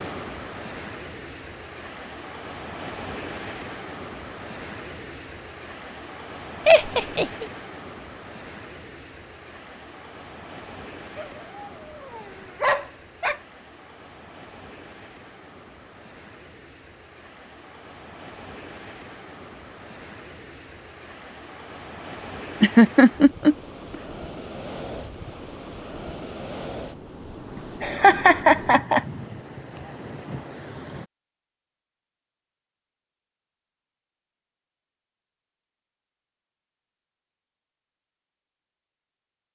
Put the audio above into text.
(no speech)